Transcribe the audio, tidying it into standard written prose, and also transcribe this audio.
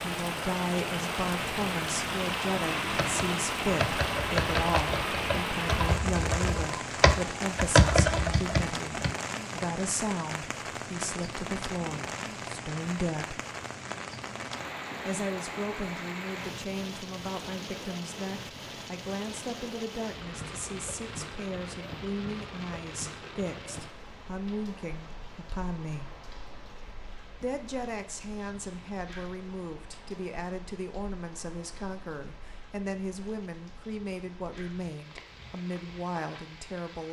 He will die as Bob Thomas, Lord Jedi, sees fit, if at all, and young reader, with emphasis and dignity. Without a sound, he slipped to the floor, stone dead. As I was groping to remove the chain from about my victim's neck, I glanced up into the darkness to see 6 pairs of gleaming eyes fixed, unwinking, upon me. Dead Jedak's hands and head were removed to be added to the ornaments of his conqueror, and then his women cremated what remained, amid wild and terrible